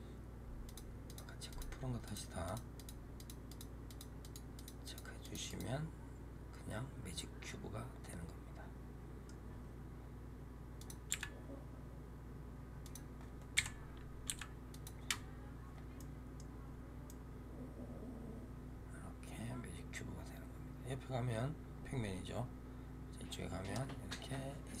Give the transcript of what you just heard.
체크 푸른 거 다시 다 체크해 주시면 그냥 매직 큐브가 되는 겁니다. 이렇게 매직 큐브가 되는 겁니다. 옆에 가면 평면이죠. 이쪽에 가면 이렇게